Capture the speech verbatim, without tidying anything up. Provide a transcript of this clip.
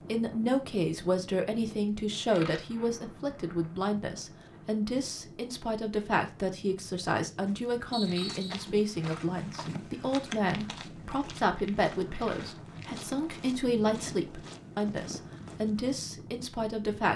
In no case was there anything to show that he was afflicted with blindness, and this in spite of the fact that he exercised undue economy in the spacing of lines. The old man, propped up in bed with pillows, had sunk into a light sleep, blindness, and this in spite of the fact